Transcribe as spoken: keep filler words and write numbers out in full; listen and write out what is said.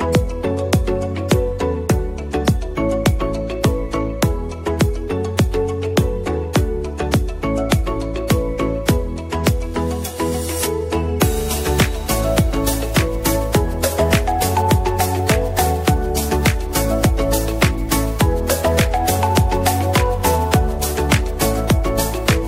(no speech)